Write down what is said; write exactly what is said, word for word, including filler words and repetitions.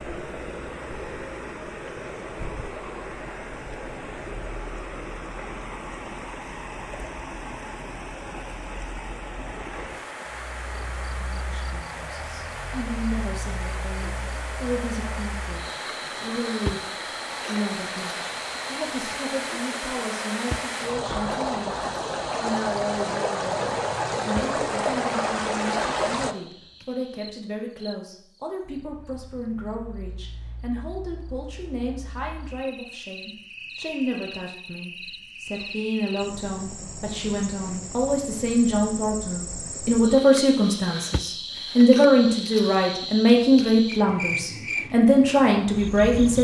I will never say anything. It will disappoint you. Really, remember me. I have discovered new powers in my situation too. And now I always remember. For they kept it very close. Other people prosper and grow rich, and hold their paltry names high and dry above shame. Shame never touched me, said he in a low tone, but she went on, always the same John Thornton, in whatever circumstances, endeavoring to do right and making great blunders, and then trying to be brave and